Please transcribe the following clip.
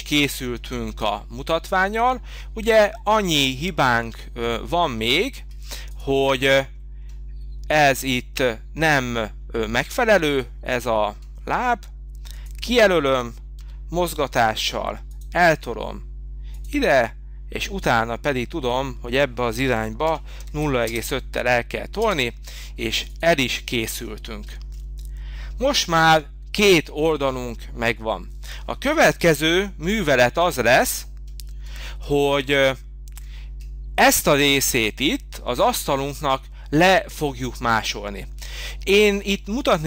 készültünk a mutatványa. Ugye annyi hibánk van még, hogy ez itt nem megfelelő, ez a láb. Kijelölöm, mozgatással eltolom ide, és utána pedig tudom, hogy ebbe az irányba 0,5-tel el kell tolni, és el is készültünk. Most már két oldalunk megvan. A következő művelet az lesz, hogy ezt a részét itt az asztalunknak le fogjuk másolni. Én itt mutatni